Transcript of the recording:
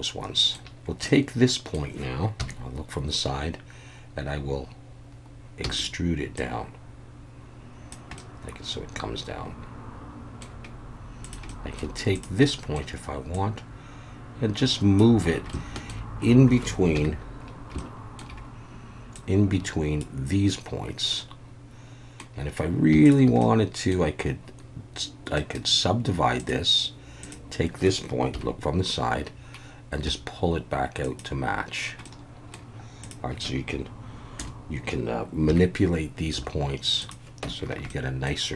those ones. We'll take this point now, I'll look from the side, and I will extrude it down. Like it so it comes down. I can take this point if I want and just move it in between these points. And if I really wanted to, I could subdivide this, take this point, look from the side, and just pull it back out to match. Alright, so you can manipulate these points so that you get a nicer